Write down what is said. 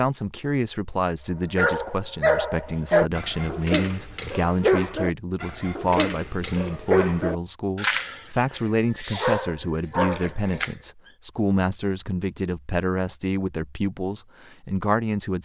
found some curious replies to the judge's questions respecting the seduction of maidens, gallantries carried a little too far by persons employed in girls' schools, facts relating to confessors who had abused their penitents, schoolmasters convicted of pederasty with their pupils, and guardians who had